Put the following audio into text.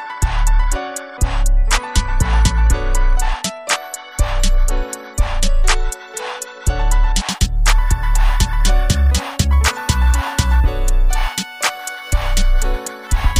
(no speech)